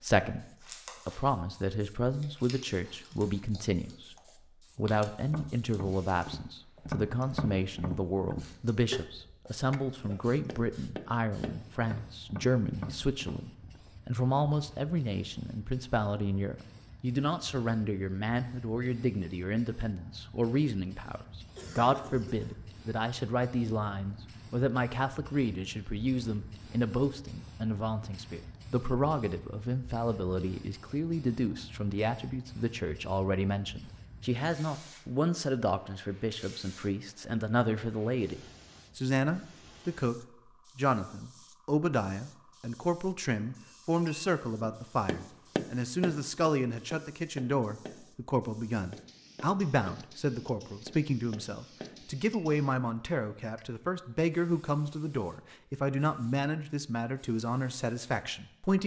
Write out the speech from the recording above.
Second, a promise that his presence with the church will be continuous, without any interval of absence, to the consummation of the world. The bishops, assembled from Great Britain, Ireland, France, Germany, Switzerland, and from almost every nation and principality in Europe, you do not surrender your manhood or your dignity or independence or reasoning powers. God forbid that I should write these lines, or that my Catholic readers should peruse them in a boasting and vaunting spirit. The prerogative of infallibility is clearly deduced from the attributes of the Church already mentioned. She has not one set of doctrines for bishops and priests and another for the laity. Susanna, the cook, Jonathan, Obadiah, and Corporal Trim formed a circle about the fire, and as soon as the scullion had shut the kitchen door, the corporal begun. "I'll be bound," said the corporal, speaking to himself, "to give away my Montero cap to the first beggar who comes to the door, if I do not manage this matter to his honour's satisfaction." Pointing